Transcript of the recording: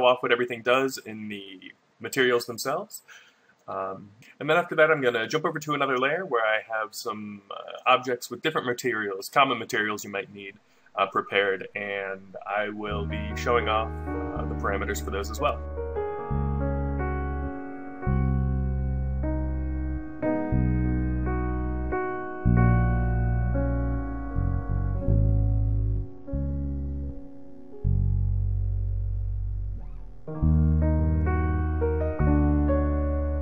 off what everything does in the materials themselves. And then after that, I'm going to jump over to another layer where I have some objects with different materials, common materials you might need, prepared, and I will be showing off the parameters for those as well.